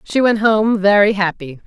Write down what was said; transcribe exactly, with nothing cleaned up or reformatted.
She went home very happy.